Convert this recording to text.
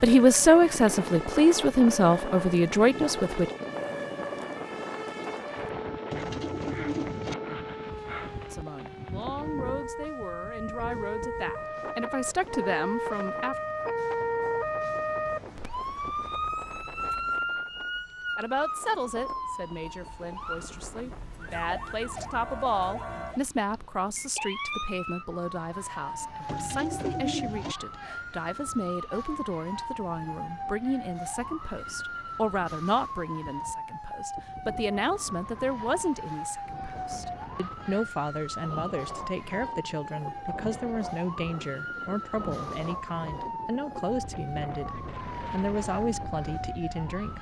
But he was so excessively pleased with himself over the adroitness with which Simone. Long roads they were, and dry roads at that. And if I stuck to them from after that about settles it, said Major Flint boisterously. Bad place to top a ball. Miss Mapp crossed the street to the pavement below Diva's house, and precisely as she reached it, Diva's maid opened the door into the drawing room, bringing in the second post, or rather not bringing in the second post, but the announcement that there wasn't any second post. No fathers and mothers to take care of the children, because there was no danger, nor trouble of any kind, and no clothes to be mended, and there was always plenty to eat and drink.